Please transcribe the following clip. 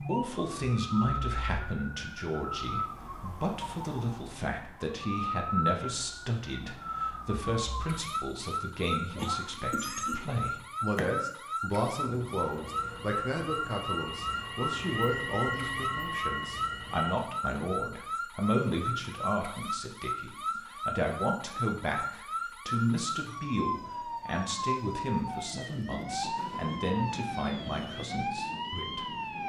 Awful things might have happened to Georgie, but for the little fact that he had never studied the first principles of the game he was expected to play. Modeste blossomed and glowed like that of Catullus. Was she worth all these precautions? I'm not, my lord. I'm only Richard Arden, said Dicky, and I want to go back to Mr. Beale and stay with him for 7 months, and then to find my cousins.